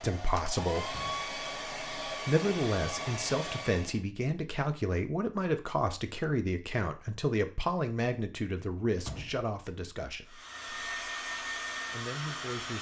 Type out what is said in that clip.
It's impossible. Nevertheless, in self-defense, he began to calculate what it might have cost to carry the account until the appalling magnitude of the risk shut off the discussion. And then his voice